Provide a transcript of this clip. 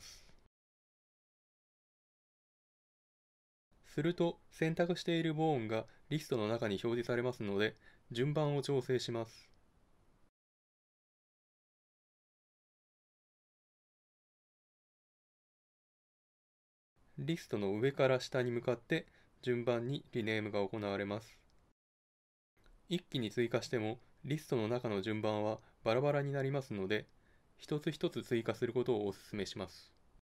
すると、選択しているボーンがリストの中に表示されますので、順番を調整します。リストの上から下に向かって順番にリネームが行われます。一気に追加してもリストの中の順番はバラバラになりますので、一つ一つ追加することをお勧めします。